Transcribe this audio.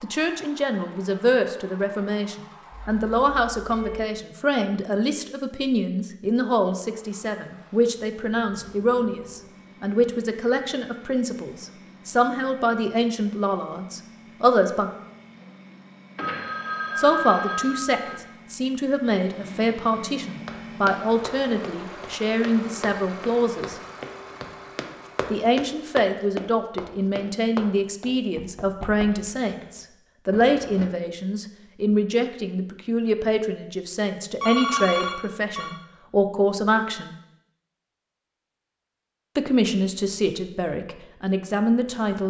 The Church in general was averse to the Reformation, and the Lower House of Convocation framed a list of opinions in the whole 67, which they pronounced erroneous, and which was a collection of principles, some held by the ancient Lollards, others by... So far the two sects seem to have made a fair partition by alternately sharing the several clauses. The ancient faith was adopted in maintaining the expedience of praying to saints, the late innovations in rejecting the peculiar patronage of saints to any trade, profession, or course of action. The commission is to sit at Berwick and examine the title